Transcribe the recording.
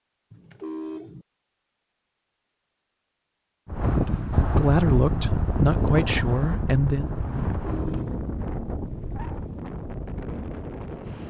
The latter looked, not quite sure, and then...